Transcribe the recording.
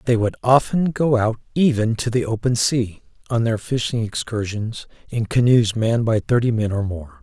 They would often go out even to the open sea on their fishing excursions in canoes manned by 30 men or more.